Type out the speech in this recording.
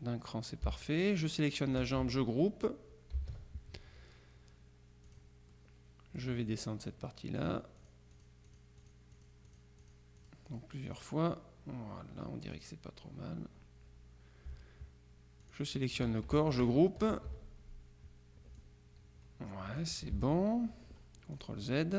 d'un cran, c'est parfait. Je sélectionne la jambe, je groupe. Je vais descendre cette partie-là. Donc plusieurs fois. Voilà, on dirait que c'est pas trop mal. Je sélectionne le corps, je groupe. Ouais, c'est bon. CTRL Z.